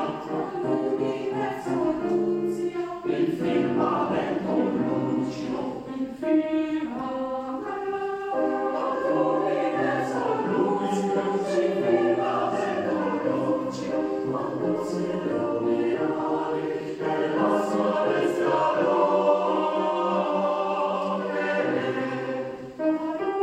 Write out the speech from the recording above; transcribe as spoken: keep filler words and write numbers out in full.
(no speech)